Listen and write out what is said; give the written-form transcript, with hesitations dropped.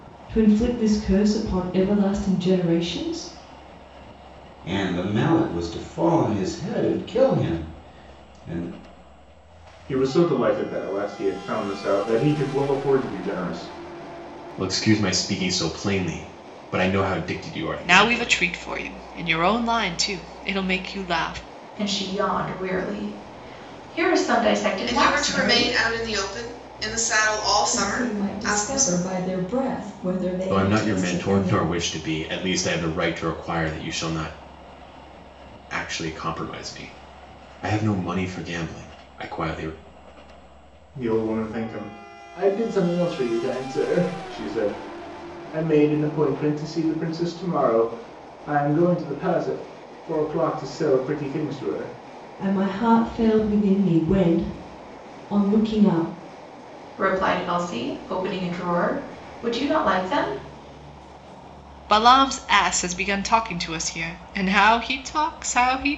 to inflict this curse upon everlasting generations? And the mallet was to fall on his head and kill him. And he was so delighted that at last he had found this out that he could well afford to be generous. Well, excuse my speaking so plainly, but I know how addicted you are. Now we've a treat for you. In your own line, too. It'll make you laugh. And she yawned wearily. Here is some dissected wax. And you were to remain out in the open, in the saddle all summer? You might discover by their breath whether they... Though I'm not your mentor, nor wish to be, at least I have the right to require that you shall not actually compromise me. I have no money for gambling. I quietly... The old woman thanked him. I did something else for you, kind sir, she said. I made an appointment to see the princess tomorrow. I am going to the palace at 4 o'clock to sell pretty things to her. And my heart failed within me when, on looking up, replied Elsie, opening a drawer. Would you not like them? Balaam's ass has begun talking to us here. And how he talks,